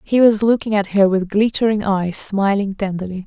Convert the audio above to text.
He was looking at her with glittering eyes, smiling tenderly.